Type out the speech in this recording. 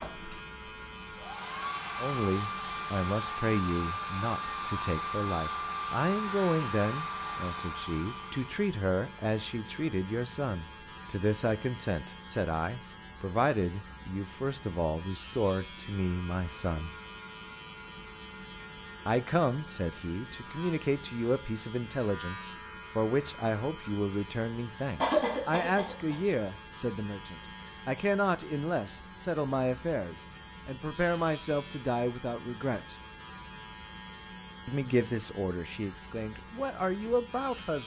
Only, I must pray you not to take her life. I am going then, answered she, to treat her as she treated your son. To this I consent, said I, provided you first of all restore to me my son. I come, said he, to communicate to you a piece of intelligence, for which I hope you will return me thanks. I ask a year, said the merchant. I cannot, in less, settle my affairs, and prepare myself to die without regret. Let me give this order, she exclaimed. What are you about, husband?